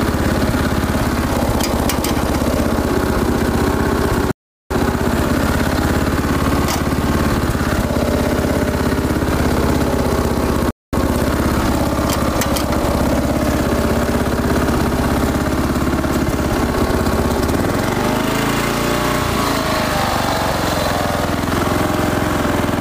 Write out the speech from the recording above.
(no speech)